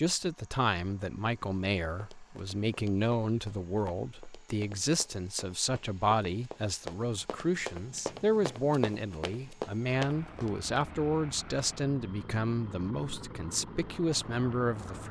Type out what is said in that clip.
Just at the time that Michael Mayer was making known to the world the existence of such a body as the Rosicrucians, there was born in Italy a man who was afterwards destined to become the most conspicuous member of the